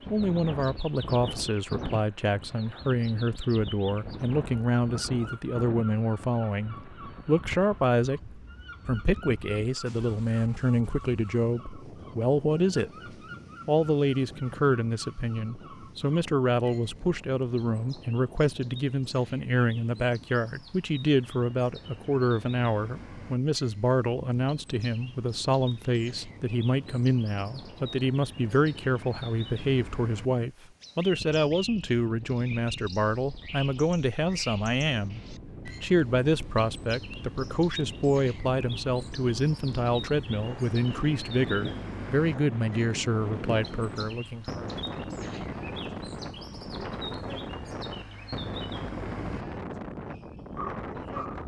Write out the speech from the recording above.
"Only one of our public offices," replied Jackson, hurrying her through a door and looking round to see that the other women were following. "Look sharp, Isaac." "From Pickwick, eh?" said the little man, turning quickly to Job. "Well, what is it?" All the ladies concurred in this opinion, so Mr. Rattle was pushed out of the room and requested to give himself an airing in the backyard, which he did for about a quarter of an hour, when Mrs. Bartle announced to him with a solemn face that he might come in now, but that he must be very careful how he behaved toward his wife. "Mother said I wasn't to," rejoined Master Bartle. "I'm a-going to have some, I am." Cheered by this prospect, the precocious boy applied himself to his infantile treadmill with increased vigor. "Very good, my dear sir," replied Perker, looking hard.